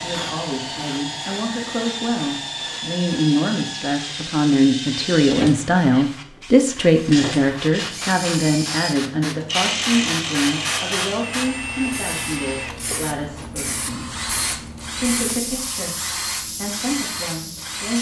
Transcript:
I want their clothes well, laying enormous stress upon their material and style. This trait in the character having been added under the fostering influence of the wealthy and fashionable Gladys Berkson. Since it's a picture, and some of them